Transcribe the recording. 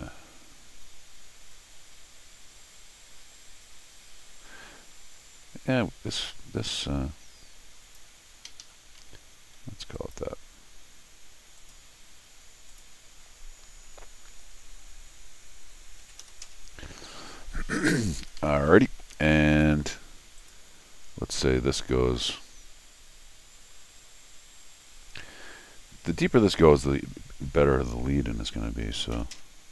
Yeah, this let's call it that. Alrighty, and let's say this goes. The deeper this goes, the better the lead-in is going to be. So